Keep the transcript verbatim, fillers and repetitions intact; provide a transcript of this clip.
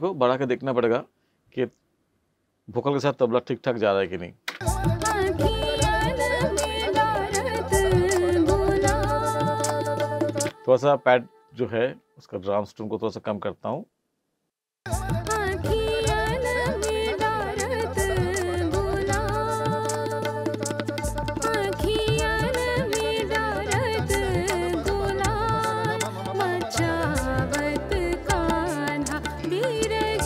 वो बढ़ा के देखना पड़ेगा कि वोकल के साथ तबला ठीक ठाक जा रहा है कि नहीं। थोड़ा सा पैड जो है उसका ड्राम स्टोन को थोड़ा सा कम करता हूँ।